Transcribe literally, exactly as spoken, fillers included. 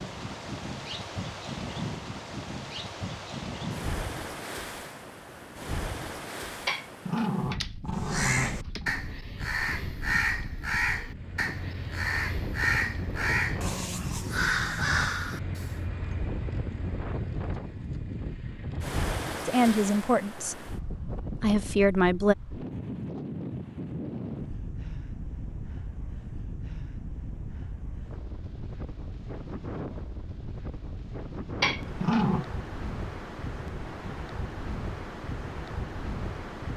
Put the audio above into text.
And his importance. I have feared my bliss.